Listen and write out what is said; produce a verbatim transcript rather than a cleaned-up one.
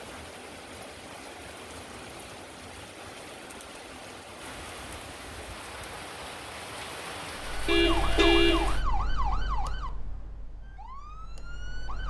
(no speech)